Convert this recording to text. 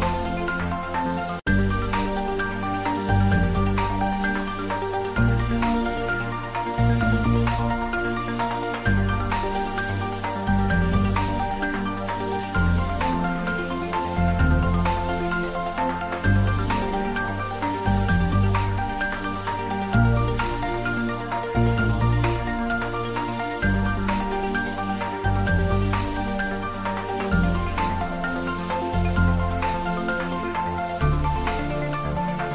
(no speech)